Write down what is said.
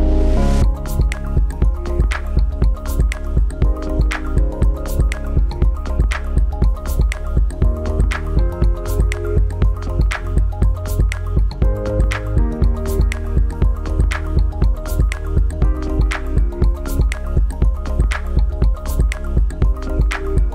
(no speech)